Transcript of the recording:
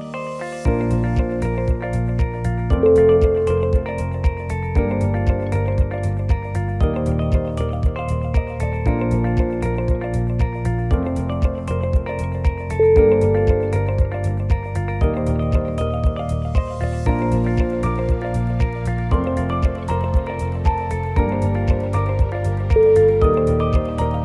(no speech)